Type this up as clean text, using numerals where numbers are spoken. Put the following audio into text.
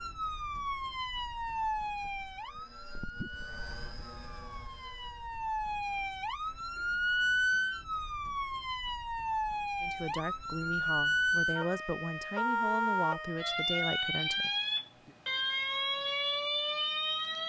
Into a dark, gloomy hall, where there was but one tiny hole in the wall through which the daylight could enter.